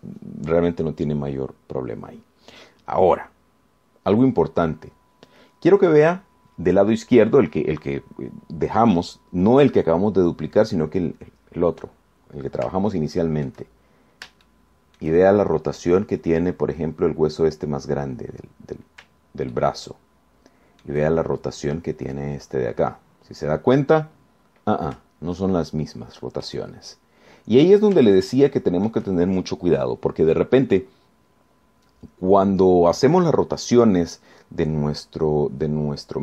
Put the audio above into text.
realmente no tiene mayor problema ahí. Ahora, algo importante. Quiero que vea del lado izquierdo el que dejamos, no el que acabamos de duplicar, sino que el otro, el que trabajamos inicialmente. Y vea la rotación que tiene, por ejemplo, el hueso este más grande del brazo. Y vea la rotación que tiene este de acá. Si se da cuenta, no son las mismas rotaciones. Y ahí es donde le decía que tenemos que tener mucho cuidado, porque de repente, cuando hacemos las rotaciones de nuestro